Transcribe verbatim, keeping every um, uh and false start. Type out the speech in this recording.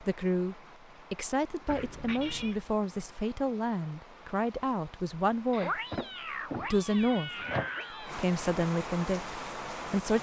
The crew, excited by its emotion before this fatal land, cried out with one voice, "To the north!" came suddenly from Dick, and, searching